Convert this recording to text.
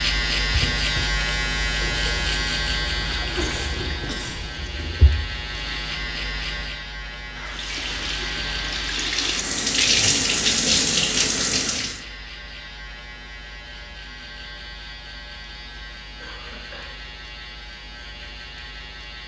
(no speech)